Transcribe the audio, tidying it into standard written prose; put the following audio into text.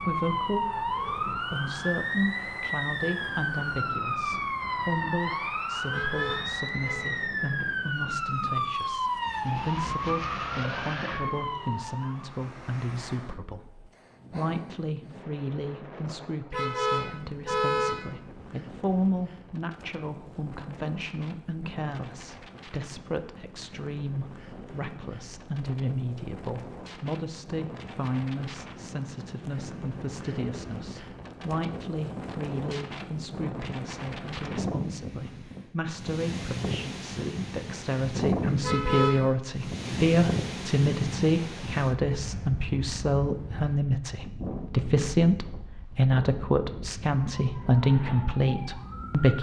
equivocal, uncertain, cloudy and ambiguous, humble, simple, submissive and unostentatious, invincible, inconquerable, insurmountable and insuperable, lightly, freely, unscrupulously and irresponsibly, informal, natural, unconventional and careless, desperate, extreme, reckless and irremediable, modesty, fineness, sensitiveness and fastidiousness, lightly, freely, unscrupulously and irresponsibly, mastery, proficiency, dexterity and superiority, fear, timidity, cowardice and pusillanimity, deficient, inadequate, scanty and incomplete, ambiguous.